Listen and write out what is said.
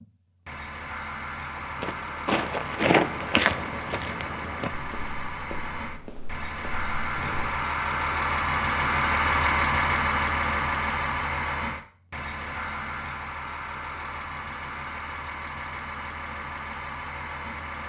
(no speech)